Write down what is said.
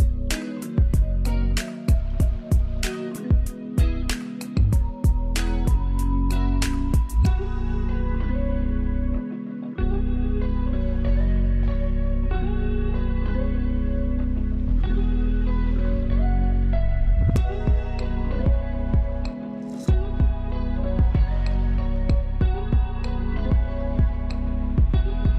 (no speech)